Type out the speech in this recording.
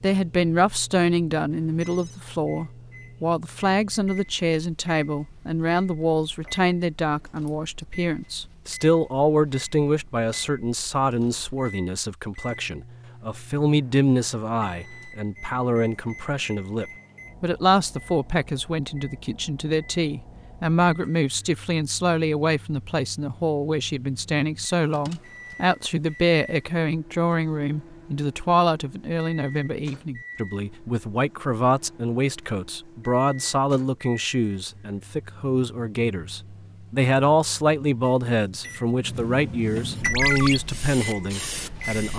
There had been rough stoning done in the middle of the floor, while the flags under the chairs and table and round the walls retained their dark, unwashed appearance. Still, all were distinguished by a certain sodden swarthiness of complexion, a filmy dimness of eye, and pallor and compression of lip. But at last the 4 packers went into the kitchen to their tea, and Margaret moved stiffly and slowly away from the place in the hall where she had been standing so long, out through the bare, echoing drawing-room, into the twilight of an early November evening. With white cravats and waistcoats, broad, solid-looking shoes, and thick hose or gaiters. They had all slightly bald heads, from which the right ears, long used to pen-holding, had an